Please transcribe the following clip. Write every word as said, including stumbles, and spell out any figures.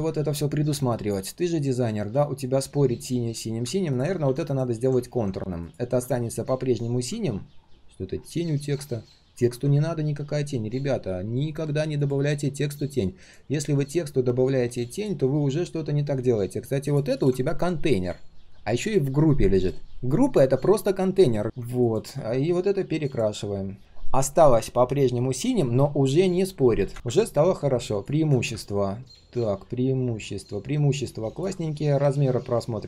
вот это все предусматривать. Ты же дизайнер, да, у тебя спорить синий, синим, синим. Наверное, вот это надо сделать контурным. Это останется по-прежнему синим. Что это тень у текста. Тексту не надо никакая тень. Ребята, никогда не добавляйте тексту тень. Если вы тексту добавляете тень, то вы уже что-то не так делаете. Кстати, вот это у тебя контейнер. А еще и в группе лежит. Группа это просто контейнер. Вот. И вот это перекрашиваем. Осталось по-прежнему синим, но уже не спорит. Уже стало хорошо. Преимущество. Так, преимущество. Преимущество классненькие. Размеры просмотра